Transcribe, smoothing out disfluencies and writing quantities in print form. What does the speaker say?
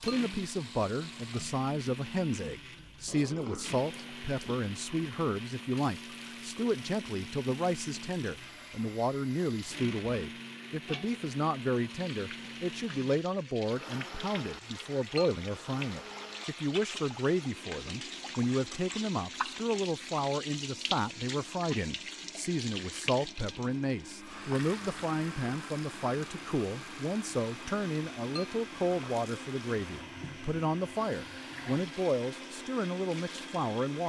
Put in a piece of butter of the size of a hen's egg. Season it with salt, pepper, and sweet herbs if you like. Stew it gently till the rice is tender and the water nearly stewed away. If the beef is not very tender, it should be laid on a board and pounded before broiling or frying it. If you wish for gravy for them, when you have taken them up, stir a little flour into the fat they were fried in. Season it with salt, pepper, and mace. Remove the frying pan from the fire to cool. When so, turn in a little cold water for the gravy. Put it on the fire. When it boils, stir in a little mixed flour and water.